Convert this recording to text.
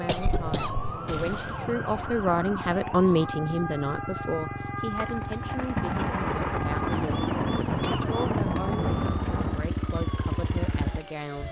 time, for when she threw off her riding habit on meeting him the night before he had intentionally busied himself out the leases, he saw her only after a great cloak covered her as a gown.